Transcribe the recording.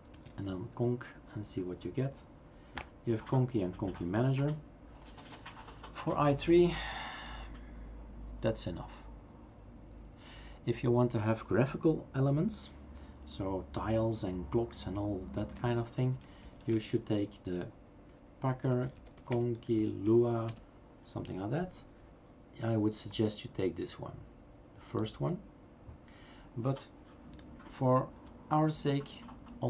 and then conk and see what you get. You have Conky and Conky Manager. For i3, that's enough. If you want to have graphical elements, so tiles and clocks and all that kind of thing, you should take the Packer, Conky, Lua, something like that. I would suggest you take this one, the first one. But for our sake,